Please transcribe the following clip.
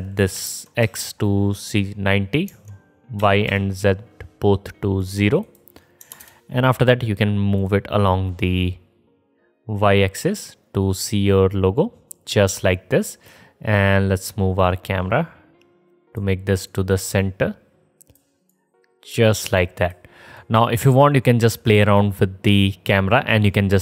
this x to 90, y and z both to 0, and after that you can move it along the y-axis to see your logo just like this. And let's move our camera to make this to the center just like that. Now if you want, you can just play around with the camera and you can just